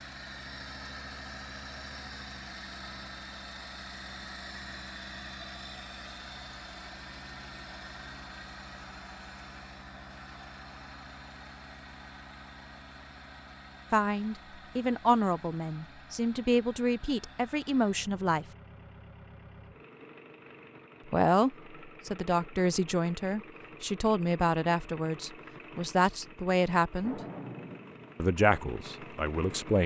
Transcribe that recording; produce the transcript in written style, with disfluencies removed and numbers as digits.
Kind, even honorable men seem to be able to repeat every emotion of life. "Well," said the doctor as he joined her. She told me about it afterwards. "Was that the way it happened?" "The jackals. I will explain.